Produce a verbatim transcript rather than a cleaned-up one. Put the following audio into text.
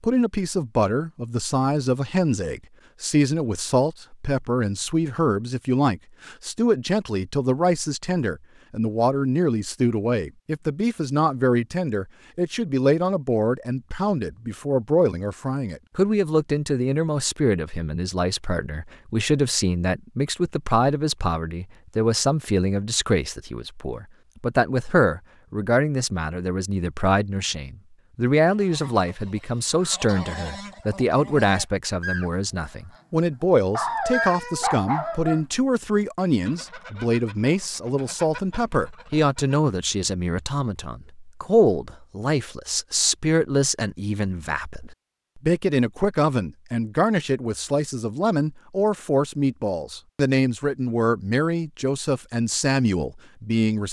Put in a piece of butter of the size of a hen's egg. Season it with salt, pepper, and sweet herbs if you like. Stew it gently till the rice is tender and the water nearly stewed away. If the beef is not very tender, it should be laid on a board and pounded before broiling or frying it. Could we have looked into the innermost spirit of him and his life's partner, we should have seen that, mixed with the pride of his poverty, there was some feeling of disgrace that he was poor, but that with her, regarding this matter, there was neither pride nor shame. The realities of life had become so stern to her that the outward aspects of them were as nothing. When it boils, take off the scum, put in two or three onions, a blade of mace, a little salt and pepper. He ought to know that she is a mere automaton, cold, lifeless, spiritless, and even vapid. Bake it in a quick oven and garnish it with slices of lemon or force meatballs. The names written were Mary, Joseph, and Samuel, being